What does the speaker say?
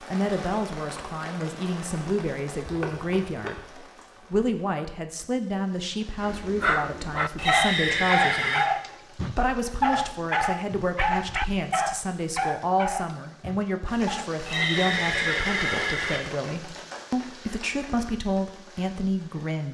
Annetta Bell's worst crime was eating some blueberries that grew in the graveyard. Willie White had slid down the sheep house roof a lot of times with his Sunday trousers on. But I was punished for it because I had to wear patched pants to Sunday school all summer, and when you're punished for a thing, you don't have to repent of it, declared Willie. If the truth must be told, Anthony grinned.